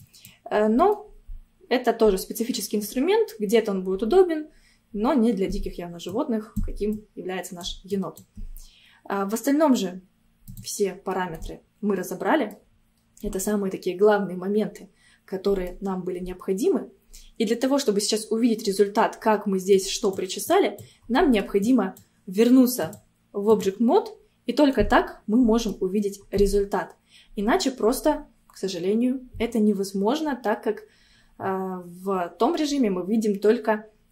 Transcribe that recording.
Но это тоже специфический инструмент, где-то он будет удобен, но не для диких явно животных, каким является наш енот. В остальном же все параметры мы разобрали. Это самые такие главные моменты, которые нам были необходимы. И для того, чтобы сейчас увидеть результат, как мы здесь что причесали, нам необходимо вернуться в Object Mode, и только так мы можем увидеть результат. Иначе просто, к сожалению, это невозможно, так как в том режиме мы видим только